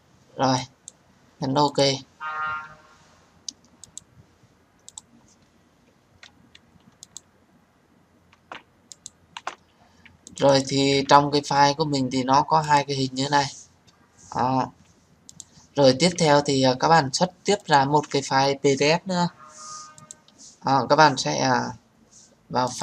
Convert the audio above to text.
Rồi, nhấn OK. Rồi thì trong cái file của mình thì nó có hai cái hình như này. Rồi tiếp theo thì các bạn xuất tiếp ra một cái file PDF nữa. Các bạn sẽ vào